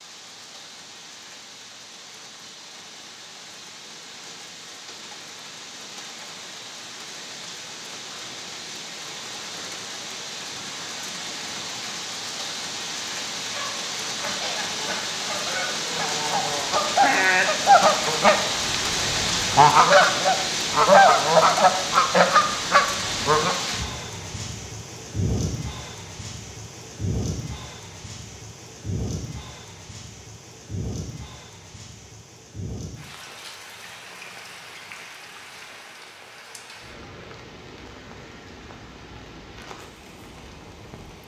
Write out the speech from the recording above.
(no speech)